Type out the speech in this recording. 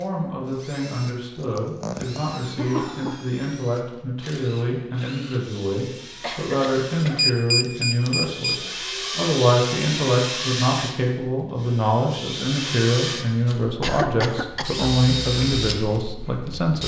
form of the thing understood is not received into the intellect materially and individually, but rather immaterially and universally. Otherwise the intellect would not be capable of the knowledge of immaterial and universal objects, but only of individuals, like the senses.